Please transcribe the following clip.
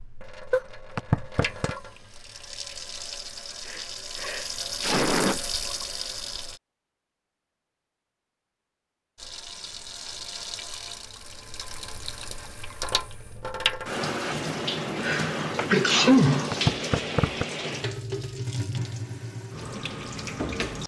(no speech)